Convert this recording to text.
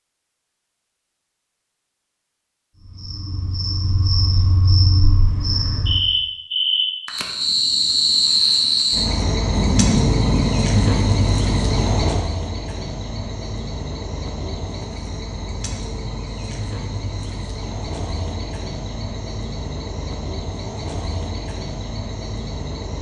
(no speech)